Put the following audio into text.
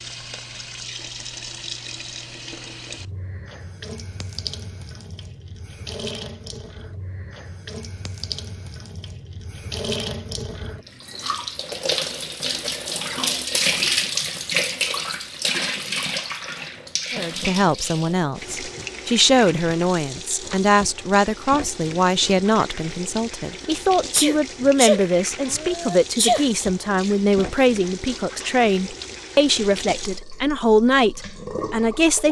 To help someone else. She showed her annoyance, and asked rather crossly why she had not been consulted. We thought you would remember this, and speak of it to the geese sometime when they were praising the peacock's train. She reflected, and a whole night, and I guess they